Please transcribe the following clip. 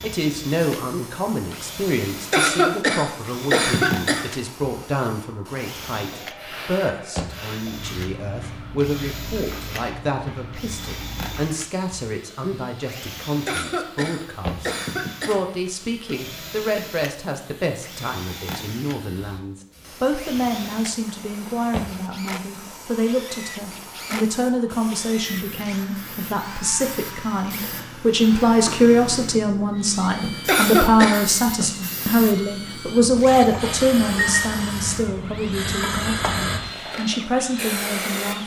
It is no uncommon experience to see the crop of a woodpigeon that is brought down from a great height burst on reaching the earth with a report like that of a pistol and scatter its undigested contents broadcast. Broadly speaking, the redbreast has the best time of it in northern lands. Both the men now seemed to be inquiring about Maggie, for they looked at her, and the tone of the conversation became of that pacific kind which implies curiosity on one side and the power of satisfying hurriedly, but was aware that the two men were standing still, probably to look after her, and she presently made them laugh